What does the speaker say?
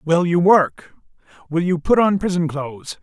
Will you work? Will you put on prison clothes?